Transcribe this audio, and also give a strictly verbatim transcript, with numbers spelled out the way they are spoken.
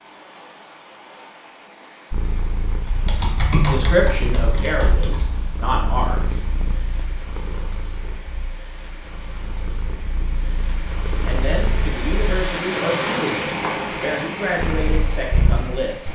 Description of Garwood, not art. And thence to the University of Louisville, where he graduated second on the list.